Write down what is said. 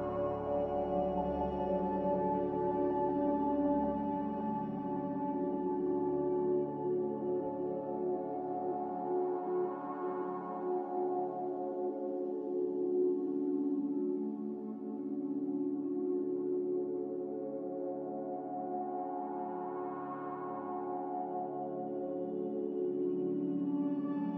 (no speech)